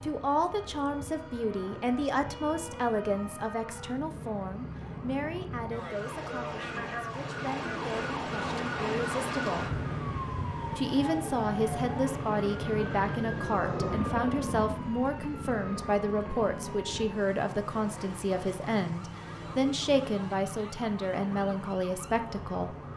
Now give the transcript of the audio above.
To all the charms of beauty and the utmost elegance of external form, Mary added those accomplishments which rendered their impression irresistible. She even saw his headless body carried back in a cart, and found herself more confirmed by the reports which she heard of the constancy of his end, than shaken by so tender and melancholy a spectacle.